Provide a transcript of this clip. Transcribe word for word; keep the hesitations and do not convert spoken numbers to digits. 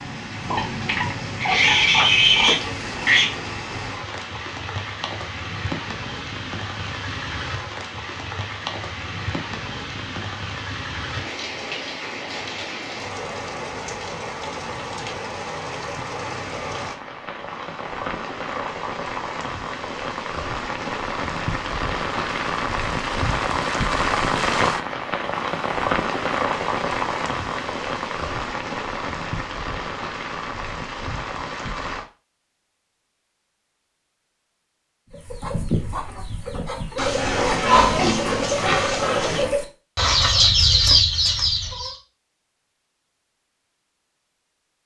(no speech)